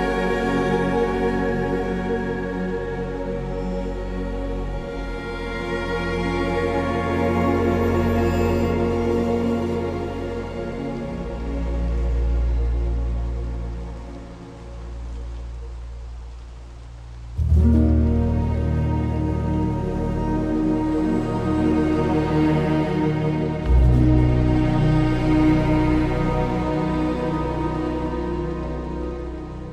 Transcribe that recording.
(no speech)